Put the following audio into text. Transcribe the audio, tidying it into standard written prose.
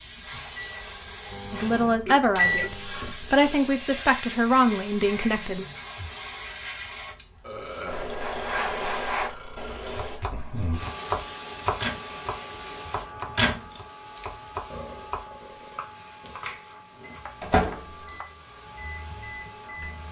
As little as ever I did, but I think we've suspected her wrongly in being connected.